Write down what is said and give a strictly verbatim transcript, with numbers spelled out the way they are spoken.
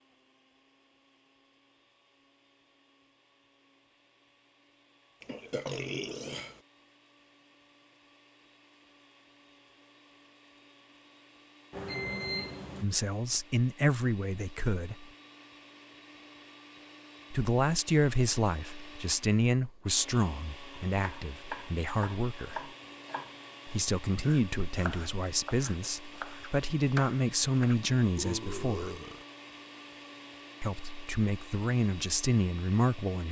themselves in every way they could. To the last year of his life, Justinian was strong and active and a hard worker. He still continued to attend to his wife's business, but he did not make so many journeys as before. Helped to make the reign of Justinian remarkable in